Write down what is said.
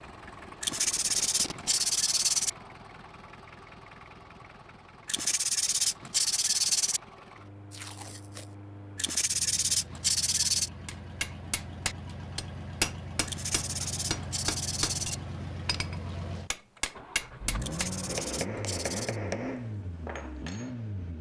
(no speech)